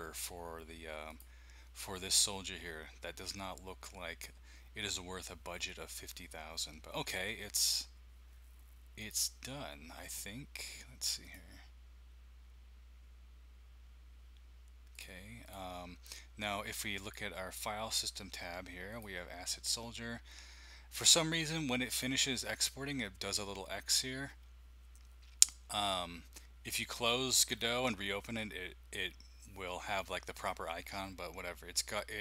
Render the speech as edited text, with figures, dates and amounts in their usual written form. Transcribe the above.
for this soldier here. That does not look like it is worth a budget of 50,000. But okay, it's done, I think. Let's see here. Okay, now if we look at our file system tab here, we have asset soldier. For some reason, when it finishes exporting, it does a little X here. If you close Godot and reopen it, it will have like the proper icon, but whatever. It